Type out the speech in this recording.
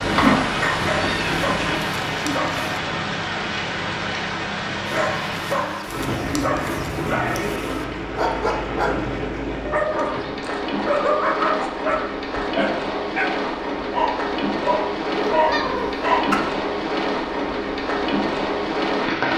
(no speech)